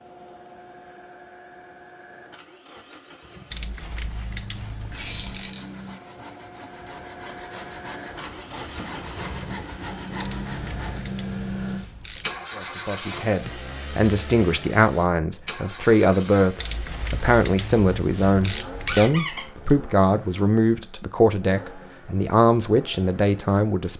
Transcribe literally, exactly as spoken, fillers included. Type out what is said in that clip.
Above his head, and distinguished the outlines of three other berths, apparently similar to his own. Then the poop guard was removed to the quarter-deck, and the arms which, in the daytime, were displayed